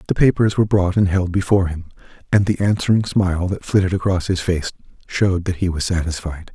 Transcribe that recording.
The papers were brought and held before him, and the answering smile that flitted across his face showed that he was satisfied.